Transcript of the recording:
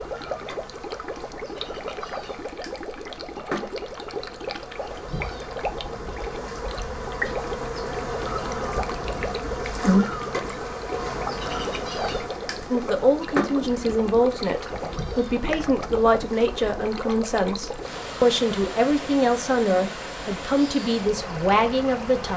That all the contingencies involved in it would be patent to the light of nature and common sense. In proportion to everything else on Earth had come to be this wagging of the tongue.